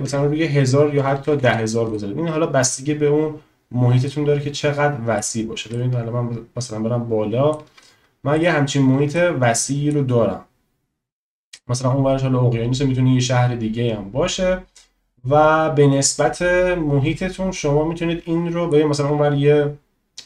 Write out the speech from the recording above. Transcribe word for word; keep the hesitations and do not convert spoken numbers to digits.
مثلا روی هزار یا حتی ده هزار بذارید. این حالا بستگی به اون محیطتون داره که چقدر وسیع باشه. ببینید الان من مثلا برم بالا، من یه همچین محیط وسیعی رو دارم، مثلا اون ورش حالا اقیانوس میتونه یه شهر دیگه هم باشه و به نسبت محیطتون شما میتونید این رو به مثلا اون ور یه